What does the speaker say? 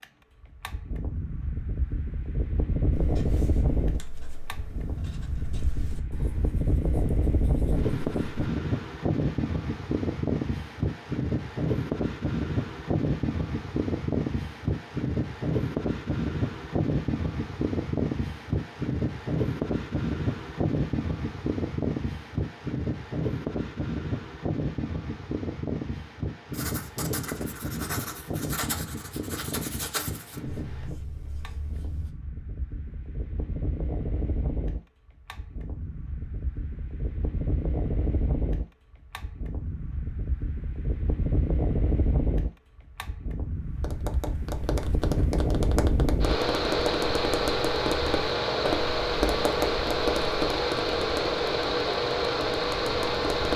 (no speech)